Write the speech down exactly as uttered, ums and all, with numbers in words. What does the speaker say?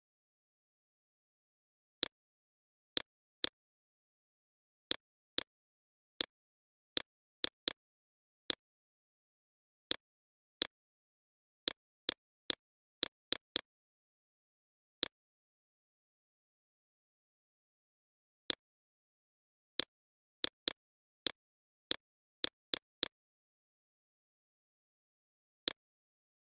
(no speech)